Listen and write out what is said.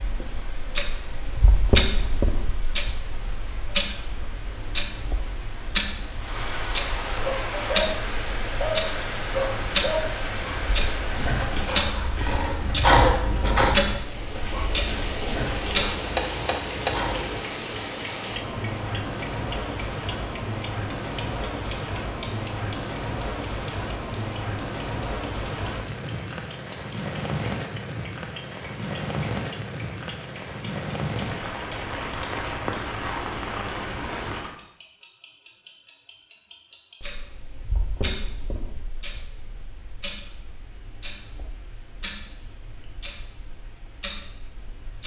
(no speech)